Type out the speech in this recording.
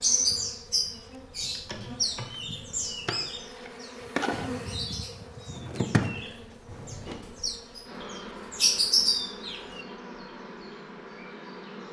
(no speech)